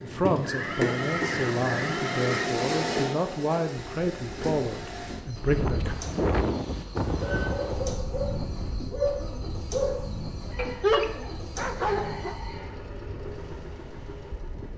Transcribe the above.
The fronts of bayonets aligned therefore do not widen greatly forward in brickbat.